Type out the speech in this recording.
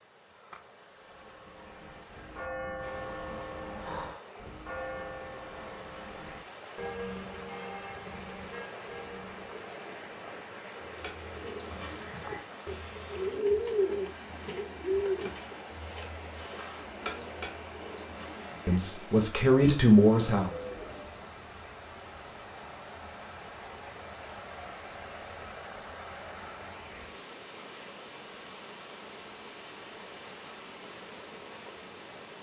Was carried to Moore's house.